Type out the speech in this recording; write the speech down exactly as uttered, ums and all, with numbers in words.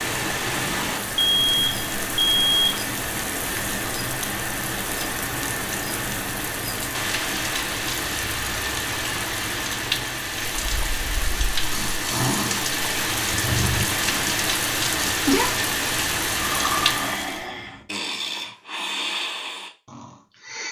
(no speech)